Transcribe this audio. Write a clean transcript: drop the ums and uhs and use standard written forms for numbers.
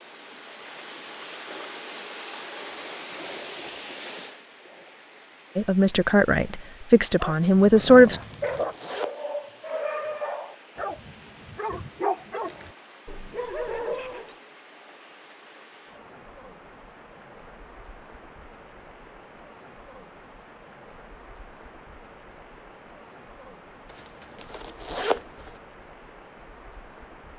Of Mr. Cartwright, fixed upon him with a sort of...